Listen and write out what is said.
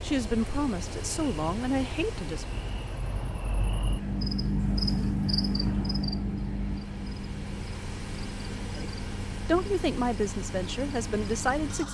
She has been promised it so long, and I hate to just... Don't you think my business venture has been a decided success?